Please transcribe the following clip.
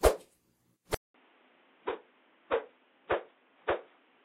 (no speech)